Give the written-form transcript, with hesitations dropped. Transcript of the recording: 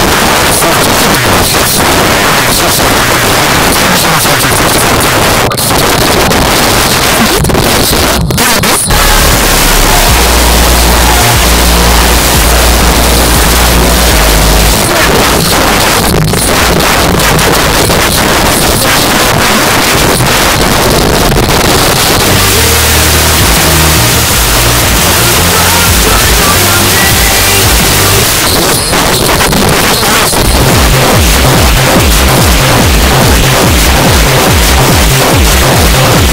(no speech)